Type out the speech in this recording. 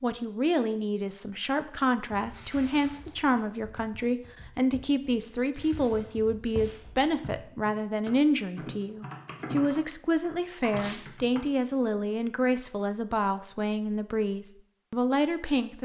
What you really need is some sharp contrast to enhance the charm of your country, and to keep these 3 people with you would be a benefit rather than an injury to you." She was exquisitely fair, dainty as a lily and graceful as a bough swaying in the breeze, of a lighter pink than